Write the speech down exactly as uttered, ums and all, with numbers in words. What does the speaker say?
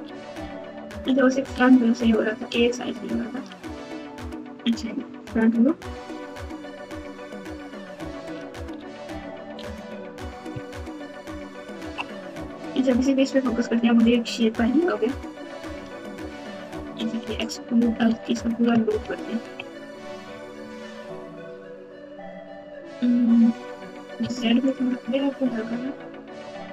itu six front view से हो रहा था, एक साइड नहीं हो रहा था। अच्छा फ्रंट व्यू जब इसी पेज पे फोकस करते हैं मुझे एक शेप फाइनल हो गया। इसे एक्सक्लूड करके इसका पूरा लूप करते हैं। हम्म जेड पे थोड़ा आपको हल्का